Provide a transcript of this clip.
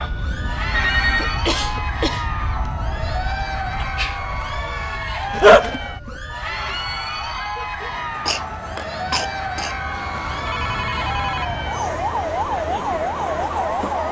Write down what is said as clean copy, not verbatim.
(no speech)